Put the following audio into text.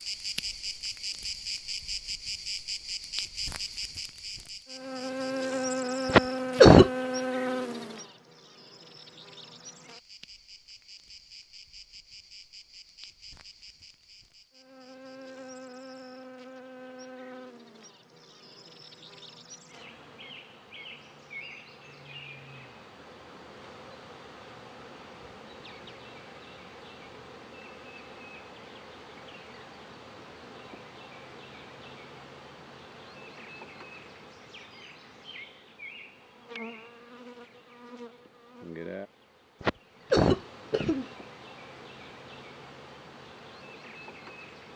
Get out.